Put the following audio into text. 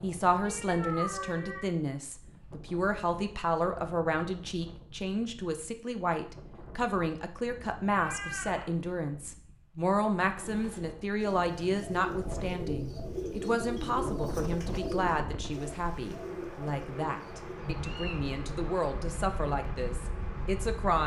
He saw her slenderness turn to thinness. The pure, healthy pallor of her rounded cheek changed to a sickly white, covering a clear-cut mask of set endurance. Moral maxims and ethereal ideas notwithstanding, it was impossible for him to be glad that she was happy. Like that. To bring me into the world to suffer like this. It's a crime.